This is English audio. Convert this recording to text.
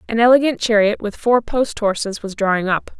An elegant chariot with 4 post horses was drawing up.